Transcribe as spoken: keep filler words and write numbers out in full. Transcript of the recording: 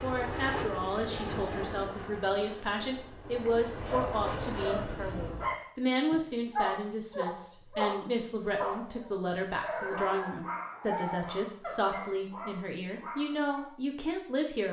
For, after all, as she told herself with rebellious passion, it was, or ought to be, her war. The man was soon fed and dismissed, and Miss Le Breton took the letter back to the drawing room. "Said the Duchess, softly in her ear. You know, you can't live here